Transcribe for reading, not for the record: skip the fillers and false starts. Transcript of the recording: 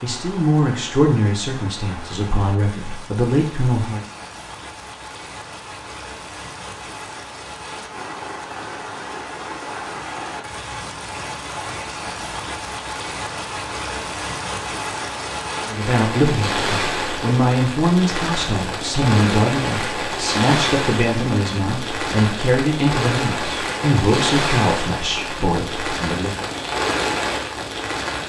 A still more extraordinary circumstance is upon record of the late Colonel Hart. About Liverpool, when my informant's household suddenly darted up, snatched up the bantam in his mouth, and carried it into the house, in ropes of cow flesh, boiled in the liquor.